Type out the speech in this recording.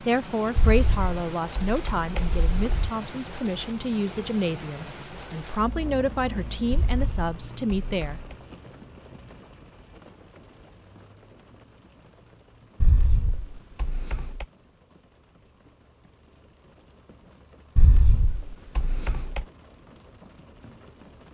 Therefore Grace Harlowe lost no time in getting Miss Thompson's permission to use the gymnasium, and promptly notified her team and the subs to meet there.